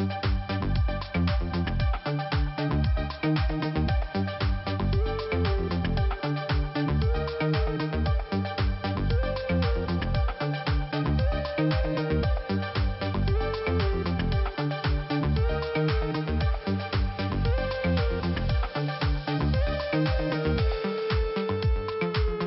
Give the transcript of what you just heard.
(no speech)